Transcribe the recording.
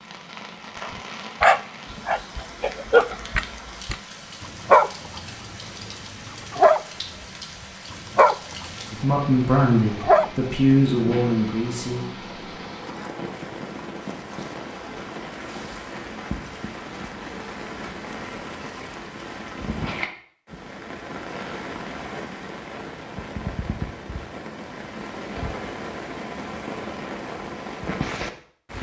Mutton brandy. The pews are warm and greasy.